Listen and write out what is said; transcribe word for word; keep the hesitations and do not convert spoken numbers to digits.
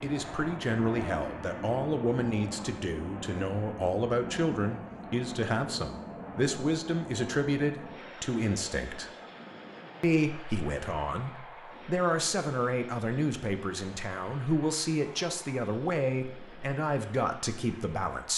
It is pretty generally held that all a woman needs to do to know all about children is to have some. This wisdom is attributed to instinct. He went on, there are seven or eight other newspapers in town who will see it just the other way, and I've got to keep the balance.